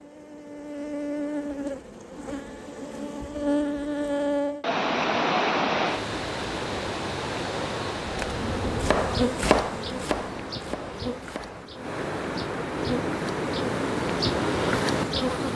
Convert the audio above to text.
(no speech)